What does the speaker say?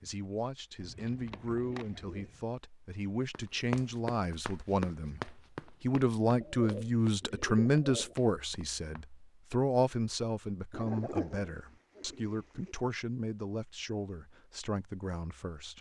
As he watched, his envy grew until he thought that he wished to change lives with one of them. He would have liked to have used a tremendous force, he said, throw off himself and become a better. Muscular contortion made the left shoulder strike the ground first.